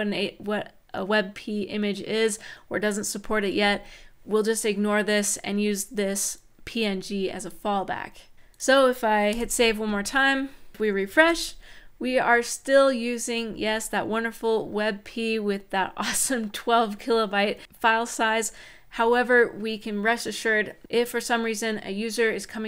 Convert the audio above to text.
what a WebP image is or doesn't support it yet, we'll just ignore this and use this PNG as a fallback. So if I hit save one more time, if we refresh, we are still using, yes, that wonderful WebP with that awesome 12 kilobyte file size. However, we can rest assured if for some reason a user is coming